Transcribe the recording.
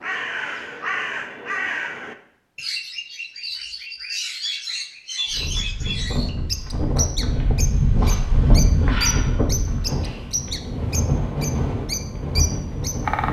(no speech)